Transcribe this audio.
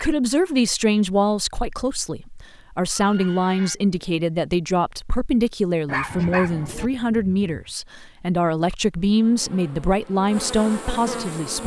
could observe these strange walls quite closely. Our sounding lines indicated that they dropped perpendicularly for more than 300 meters, and our electric beams made the bright limestone positively sparkle.